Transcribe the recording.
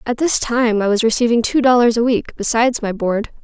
At this time, I was receiving $2 a week besides my board.